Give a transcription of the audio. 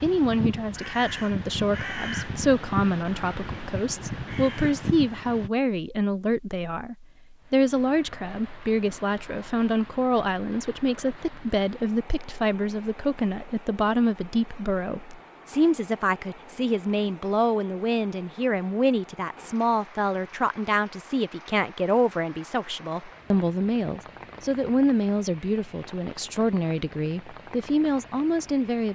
Anyone who tries to catch one of the shore crabs, so common on tropical coasts, will perceive how wary and alert they are. There is a large crab, Birgus latro, found on coral islands which makes a thick bed of the picked fibers of the coconut at the bottom of a deep burrow. Seems as if I could see his mane blow in the wind and hear him whinny to that small feller trotting down to see if he can't get over and be sociable. Resemble the males, so that when the males are beautiful to an extraordinary degree, the females almost invariably